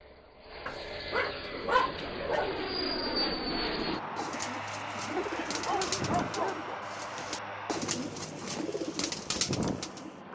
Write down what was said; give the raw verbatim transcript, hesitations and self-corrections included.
(no speech)